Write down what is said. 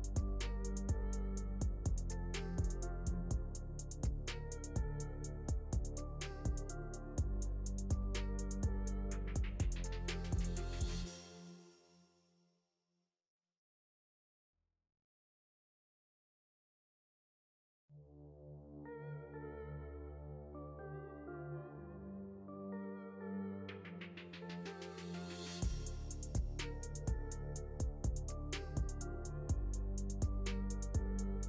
(no speech)